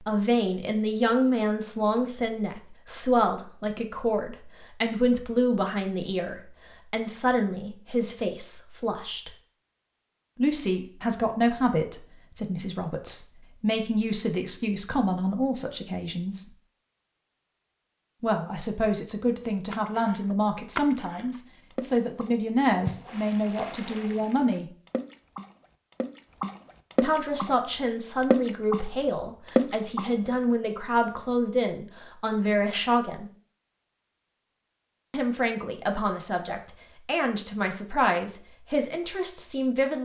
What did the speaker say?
A vein in the young man's long, thin neck swelled like a cord and went blue behind the ear, and suddenly his face flushed. "Lucy has got no habit," said Mrs. Roberts, making use of the excuse common on all such occasions. "Well, I suppose it's a good thing to have land in the market sometimes, so that the millionaires may know what to do with their money." Halderstad Chin suddenly grew pale, as he had done when the crowd closed in on Vereshchagin. Him frankly upon the subject, and, to my surprise, his interest seemed vividly